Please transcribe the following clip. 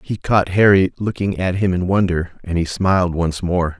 He caught Harry looking at him in wonder, and he smiled once more.